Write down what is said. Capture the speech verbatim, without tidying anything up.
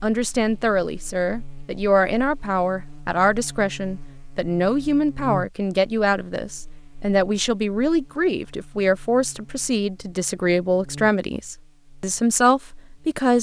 Understand thoroughly, sir, that you are in our power, at our discretion, that no human power can get you out of this, and that we shall be really grieved if we are forced to proceed to disagreeable extremities. This himself, because